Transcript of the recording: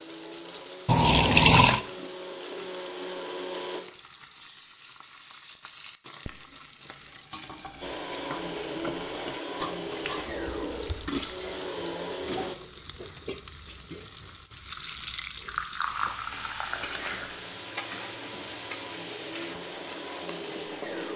(no speech)